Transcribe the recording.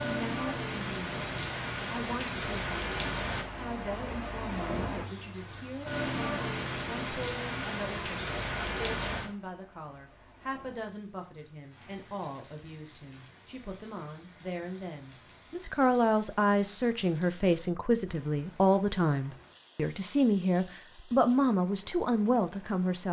I want to take how better inform my life, which is here, one folding, another pistol, they took him by the collar. 6 buffeted him, and all abused him. She put them on, there and then. Miss Carlyle's eyes searching her face inquisitively all the time. To see me here, but Mamma was too unwell to come herself.